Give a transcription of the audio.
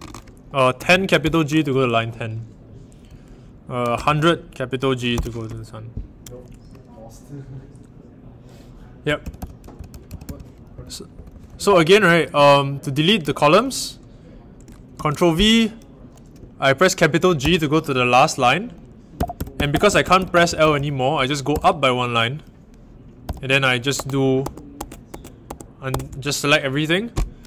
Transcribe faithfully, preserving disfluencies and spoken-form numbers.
Uh, ten capital G to go to line ten. Uh, one hundred capital G to go to the sun. Yep. So, so again, right, um, to delete the columns, Control V, I press capital G to go to the last line. And because I can't press L anymore, I just go up by one line. And then I just do, and just select everything.